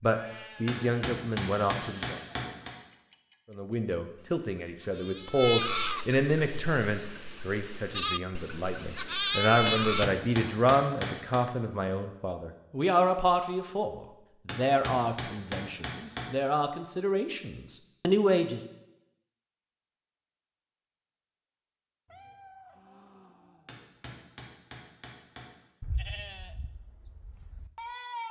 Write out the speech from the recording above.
But these young gentlemen went off to the door. From the window, tilting at each other with poles in a mimic tournament, grief touches the young but lightly. And I remember that I beat a drum at the coffin of my own father. We are a party of 4. There are conventions. There are considerations. New ages.